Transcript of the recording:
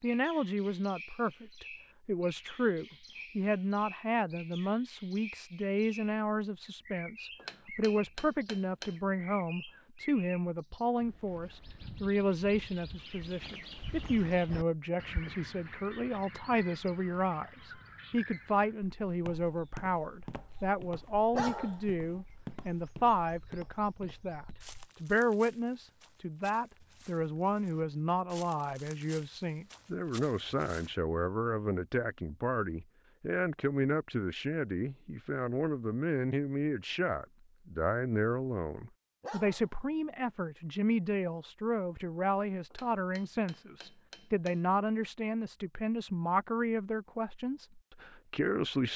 The analogy was not perfect. It was true. He had not had the months, weeks, days, and hours of suspense, but it was perfect enough to bring home to him with appalling force the realization of his position. "If you have no objections," he said curtly, "I'll tie this over your eyes." He could fight until he was overpowered. That was all he could do, and the 5 could accomplish that. To bear witness to that, there is one who is not alive, as you have seen. There were no signs, however, of an attacking party, and coming up to the shanty, he found one of the men whom he had shot, dying there alone. With a supreme effort, Jimmie Dale strove to rally his tottering senses. Did they not understand the stupendous mockery of their questions? Carelessly